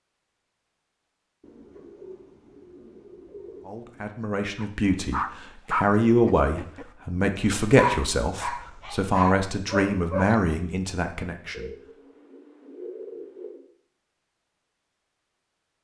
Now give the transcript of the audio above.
Old admiration of beauty carry you away and make you forget yourself so far as to dream of marrying into that connection.